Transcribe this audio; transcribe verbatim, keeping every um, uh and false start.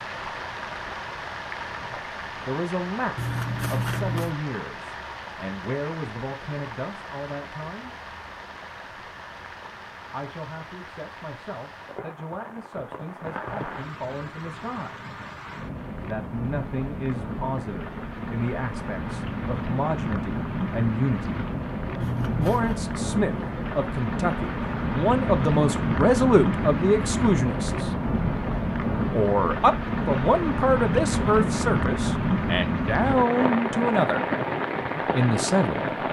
There was a lapse of several years. And where was the volcanic dust all that time? I shall have to accept myself that gelatinous substance has often fallen from the sky. That nothing is positive in the aspects of homogeneity and unity. Lawrence Smith of Kentucky, one of the most resolute of the exclusionists. Or up from one part of this Earth's surface and down to another in the seventh